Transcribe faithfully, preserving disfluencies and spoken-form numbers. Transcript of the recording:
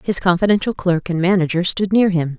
His confidential clerk and manager stood near him.